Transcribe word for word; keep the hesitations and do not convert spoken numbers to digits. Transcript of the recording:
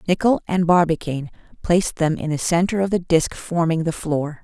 Nickel and barbicane placed them in the center of the disc forming the floor.